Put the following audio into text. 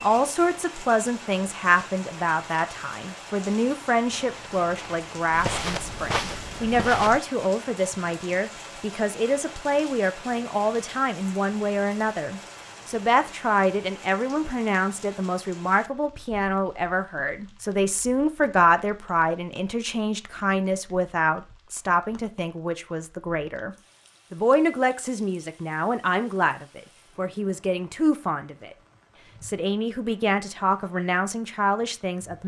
All sorts of pleasant things happened about that time, for the new friendship flourished like grass in spring. We never are too old for this, my dear, because it is a play we are playing all the time in one way or another. So Beth tried it, and everyone pronounced it the most remarkable piano ever heard. So they soon forgot their pride and interchanged kindness without stopping to think which was the greater. The boy neglects his music now, and I'm glad of it, for he was getting too fond of it, said Amy, who began to talk of renouncing childish things at the